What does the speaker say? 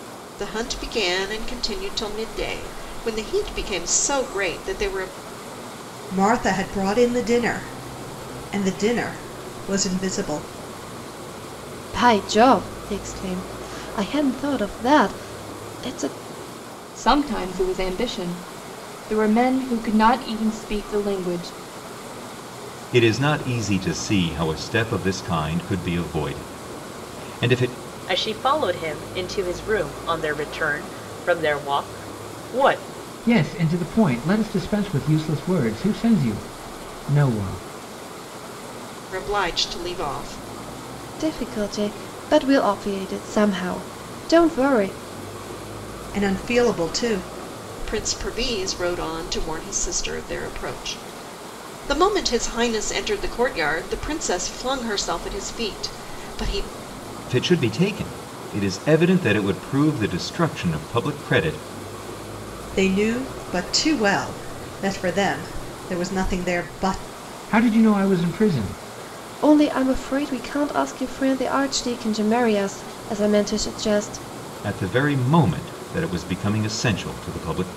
The hunt began and continued till midday, when the heat became so great that they were... Martha had brought in the dinner, and the dinner was invisible. By Jove, he exclaimed. I hadn't thought of that. Sometimes it was ambition. There were men who could not even speak the language. It is not easy to see how a step of this kind could be avoided. And if it... As she followed him into his room on their return from their walk. What? Yes, and to the point. Let us dispense with useless words. Who sends you? No one. We're obliged to leave off. Difficulty, but we'll obviate it somehow. Don't worry. And unfeelable, too. Prince Perviz rode on to warn his sister of their approach. The moment His Highness entered the courtyard, the princess flung herself at his feet, but he... If it should be taken, it is evident that it would prove the destruction of public credit. They knew but too well that for them there was nothing there but... How did you know I was in prison? Only I'm afraid we can't ask your friend the Archdeacon to marry us, as I meant to suggest. At the very moment that it was becoming essential to the public